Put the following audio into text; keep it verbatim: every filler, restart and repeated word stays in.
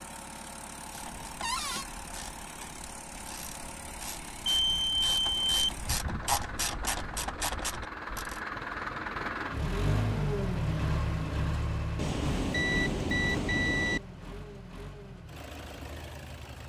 (no speech)